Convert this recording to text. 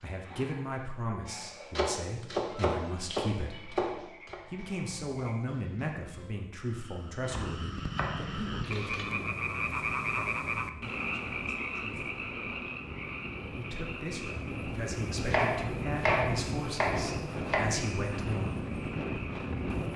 I have given my promise, he would say, and I must keep it. He became so well known in Mecca for being truthful and trustworthy that people gave him. He took this route because he expected to add his forces as he went on.